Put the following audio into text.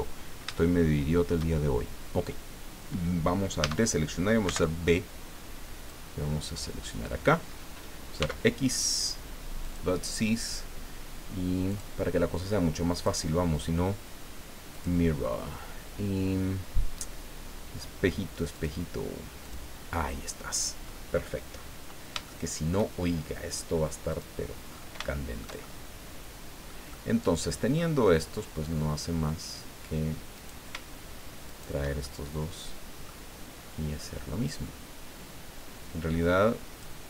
Estoy medio idiota el día de hoy. Ok, vamos a deseleccionar y vamos a hacer B. Y vamos a seleccionar acá, vamos a hacer X, .sys, y para que la cosa sea mucho más fácil, vamos, si no, mirror, y espejito, ahí estás, perfecto. Que si no, oiga, esto va a estar pero candente. Entonces, teniendo estos, pues no hace más que traer estos dos y hacer lo mismo. En realidad